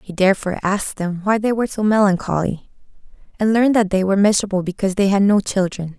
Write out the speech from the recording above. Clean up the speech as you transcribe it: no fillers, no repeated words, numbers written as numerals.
He therefore asked them why they were so melancholy, and learned that they were miserable because they had no children.